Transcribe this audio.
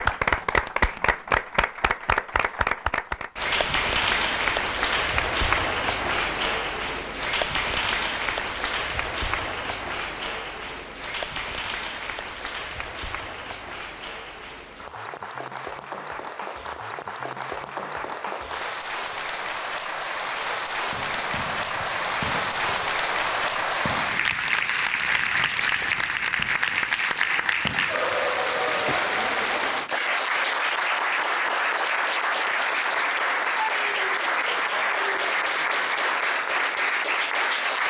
(no speech)